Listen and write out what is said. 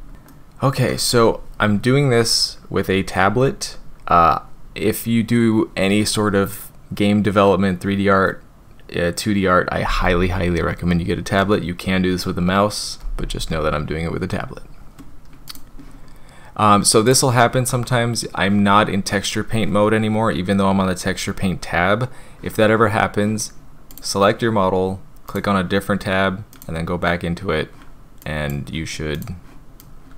Okay, so I'm doing this with a tablet. If you do any sort of game development, 3D art, 2D art, I highly recommend you get a tablet. You can do this with a mouse, but just know that I'm doing it with a tablet. So this will happen sometimes. I'm not in texture paint mode anymore, even though I'm on the texture paint tab. If that ever happens, select your model, click on a different tab, and then go back into it, and you should